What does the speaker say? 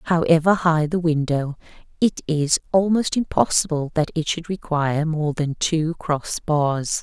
However high the window, it is almost impossible that it should require more than 2 crossbars.